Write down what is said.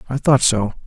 I thought so.